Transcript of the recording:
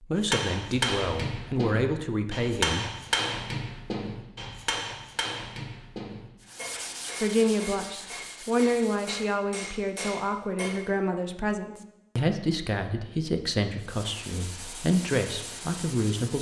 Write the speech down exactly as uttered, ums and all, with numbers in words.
Most of them did well and were able to repay him. Virginia blushed, wondering why she always appeared so awkward in her grandmother's presence. He has discarded his eccentric costume and dressed like a reasonable